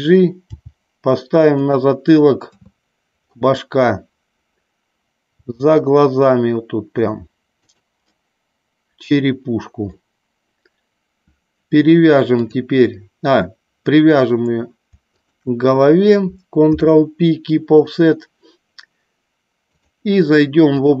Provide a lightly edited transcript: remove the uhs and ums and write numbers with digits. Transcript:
Поставим на затылок башка. За глазами вот тут прям. Черепушку. Перевяжем теперь. Привяжем ее к голове. Ctrl-P, Keep Offset. И зайдем в